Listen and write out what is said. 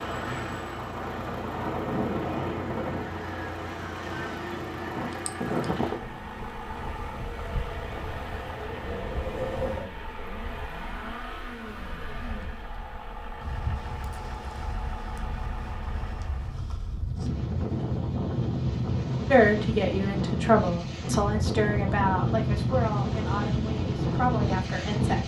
To get you into trouble, so let's stir about like a squirrel in autumn leaves, probably after insects.